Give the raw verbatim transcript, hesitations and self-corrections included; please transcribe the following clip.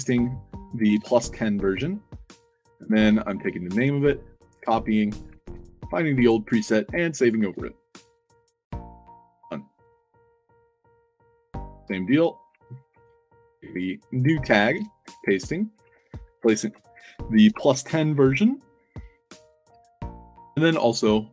pasting the plus ten version. And then I'm taking the name of it, copying, finding the old preset, and saving over it. Done. Same deal. The new tag, pasting, placing the plus ten version, and then also